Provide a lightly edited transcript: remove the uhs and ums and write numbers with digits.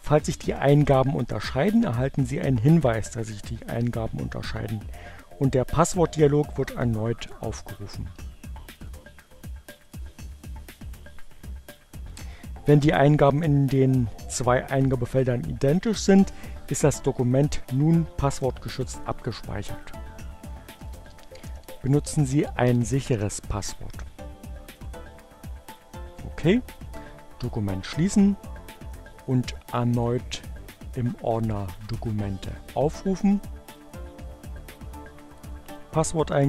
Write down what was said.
Falls sich die Eingaben unterscheiden, erhalten Sie einen Hinweis, dass sich die Eingaben unterscheiden. Und der Passwortdialog wird erneut aufgerufen. Wenn die Eingaben in den 2 Eingabefeldern identisch sind, ist das Dokument nun passwortgeschützt abgespeichert. Benutzen Sie ein sicheres Passwort. Okay, Dokument schließen und erneut im Ordner Dokumente aufrufen. Passwort eingeben.